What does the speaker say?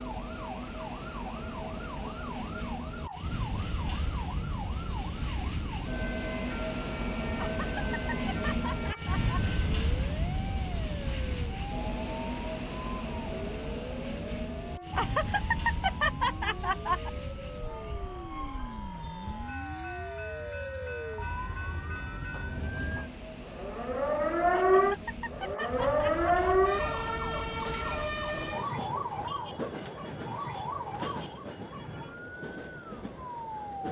(no speech)